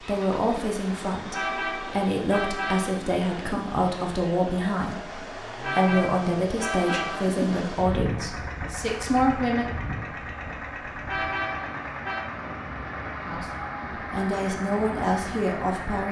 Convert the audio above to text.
They were all facing front, and it looked as if they had come out of the wall behind, and were on the little stage facing the audience. 6 more women. And there is no one else here of Paris.